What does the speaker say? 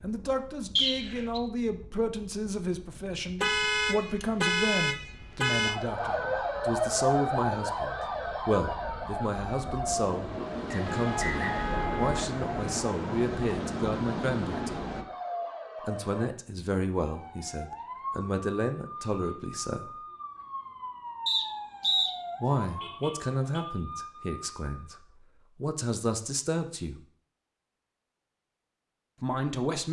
and the doctor's gig and all the appurtenances of his profession, what becomes of them? Demanded the doctor. It was the soul of my husband. Well, if my husband's soul can come to me, why should not my soul reappear to guard my granddaughter? Antoinette is very well, he said, and Madeleine tolerably so. Why, what can have happened? He exclaimed. What has thus disturbed you? Mine to Westminster.